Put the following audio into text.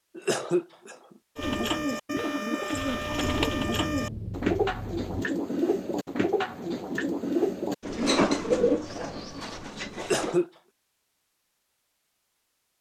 (no speech)